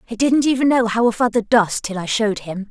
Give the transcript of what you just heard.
I didn't even know how a feather does till I showed him.